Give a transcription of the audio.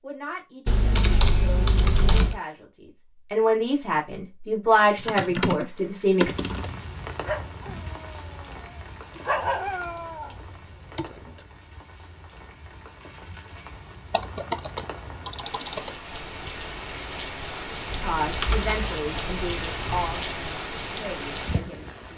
Would not each of those casualties, and when these happen, be obliged to have recourse to the same cause eventually endangers all parties against